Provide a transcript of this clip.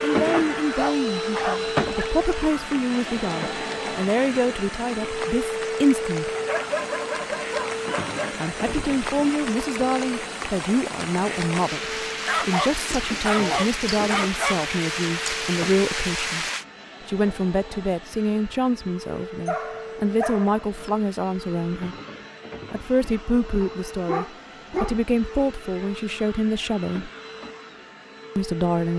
The proper place for you has begun, and there you go to be tied up this instant. I'm happy to inform you, Mrs. Darling, that you are now a mother, in just such a tone as Mr. Darling himself may have used on the real occasion. She went from bed to bed singing enchantments over them, and little Michael flung his arms around her. At first he pooh-poohed the story, but he became thoughtful when she showed him the shadow. Mr. Darling